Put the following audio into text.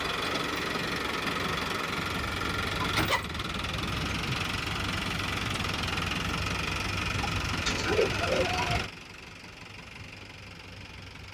(no speech)